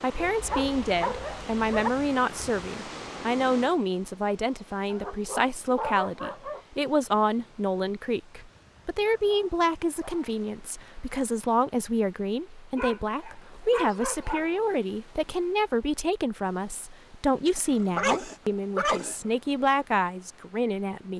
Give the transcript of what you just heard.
My parents being dead, and my memory not serving, I know no means of identifying the precise locality. It was on Nolan Creek. But their being black is a convenience, because as long as we are green, and they black, we have a superiority that can never be taken from us. Don't you see now? Came in with his snaky black eyes grinning at me.